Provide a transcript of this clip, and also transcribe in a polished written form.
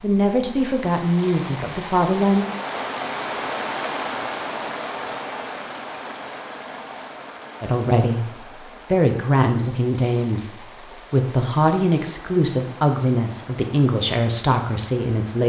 the never-to-be-forgotten music of the fatherland. But already, very grand-looking dames, with the haughty and exclusive ugliness of the English aristocracy in its